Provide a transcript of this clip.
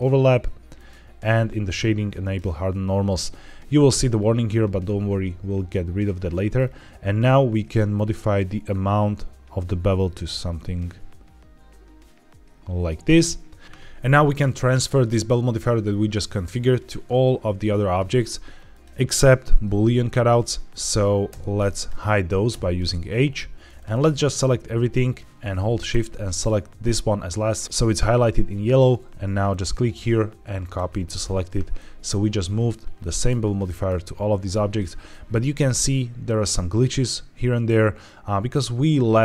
overlap, and in the shading enable harden normals. You will see the warning here, but don't worry, we'll get rid of that later. And now we can modify the amount of the bevel to something like this. And now we can transfer this bevel modifier that we just configured to all of the other objects except Boolean cutouts. So let's hide those by using H, and let's just select everything and hold Shift and select this one as last, so it's highlighted in yellow. And now just click here and copy to select it. So we just moved the same bevel modifier to all of these objects, but you can see there are some glitches here and there because we left